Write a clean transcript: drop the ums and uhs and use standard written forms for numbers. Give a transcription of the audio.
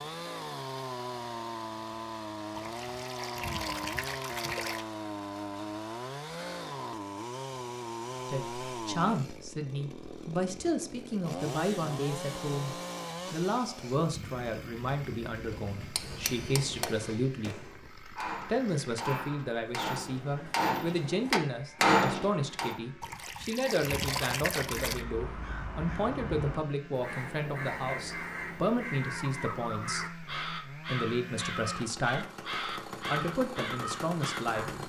Charm, said he, by still speaking of the bygone days at home. The last worst trial remained to be undergone. She faced it resolutely. Tell Miss Westerfield that I wish to see her. With a gentleness that astonished Kitty, she led her little granddaughter to the window and pointed to the public walk in front of the house. Permit me to seize the points in the late Mr. Presty's style, and to put them in the strongest light